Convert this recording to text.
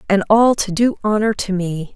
and all to do honor to me.